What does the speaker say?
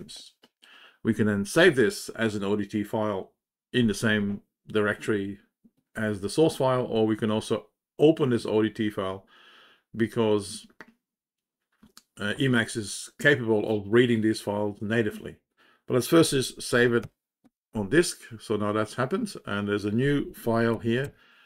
We can then save this as an ODT file in the same directory as the source file, or we can also open this ODT file because Emacs is capable of reading these files natively. But let's first just save it on disk. So now that's happened, and there's a new file here